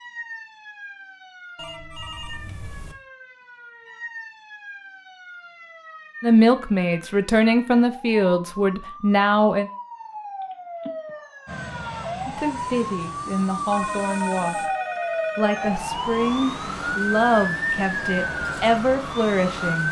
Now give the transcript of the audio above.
The milkmaids returning from the fields would now the ditty in the hawthorn walk. Like a spring, love kept it ever flourishing.